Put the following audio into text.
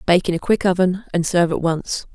Bake in a quick oven and serve at once.